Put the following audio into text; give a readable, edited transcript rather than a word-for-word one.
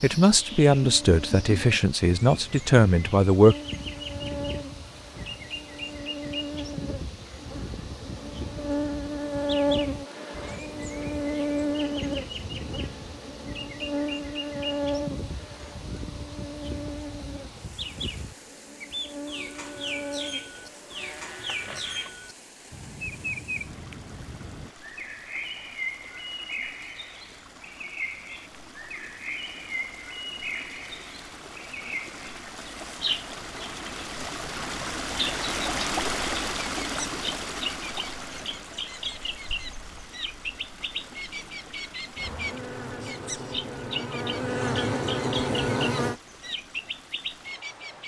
It must be understood that efficiency is not determined by the work